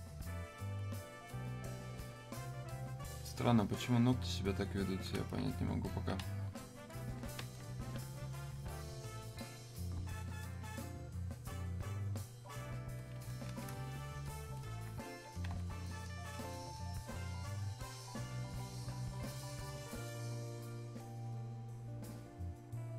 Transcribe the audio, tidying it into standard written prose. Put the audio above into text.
Странно, почему ногти себя так ведут, я понять не могу пока.